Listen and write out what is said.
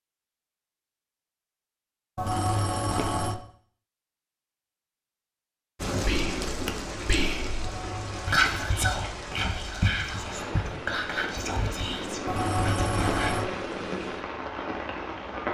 (no speech)